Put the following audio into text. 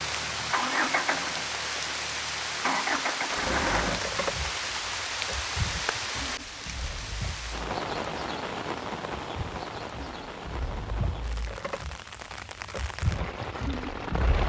(no speech)